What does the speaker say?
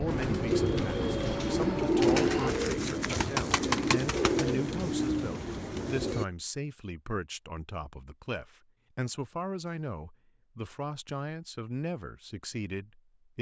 More many recent events, some of the tall palm trees are cut down, then a new house is built, this time safely perched on top of the cliff. And so far as I know, the frost giants have never succeeded